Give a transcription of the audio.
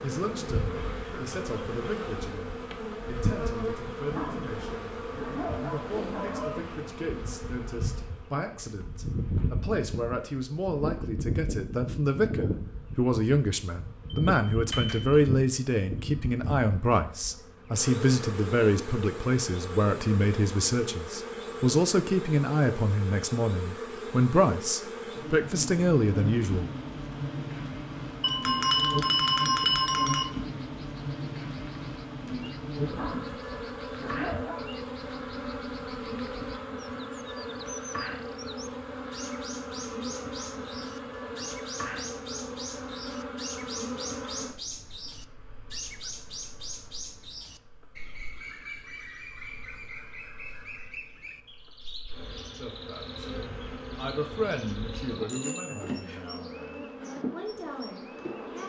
His lunchtime, he set off for the vicarage again, intent on getting further information, and before he reached the vicarage gates, noticed, by accident, a place whereat he was more likely to get it than from the vicar, who was a youngish man. The man who had spent a very lazy day in keeping an eye on Bryce, as he visited the various public places whereat he made his researches, was also keeping an eye upon him next morning, when Bryce, breakfasting earlier than usual, I've a friend, Cuba, who remembers me now and then. $1.